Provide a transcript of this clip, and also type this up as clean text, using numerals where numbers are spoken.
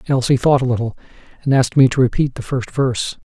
Elsie thought a little and asked me to repeat the first verse.